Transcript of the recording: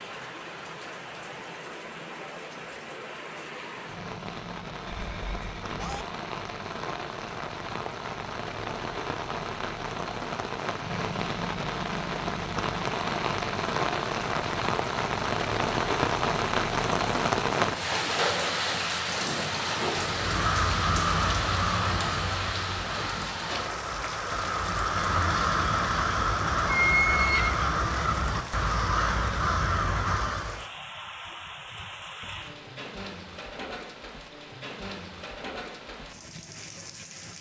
(no speech)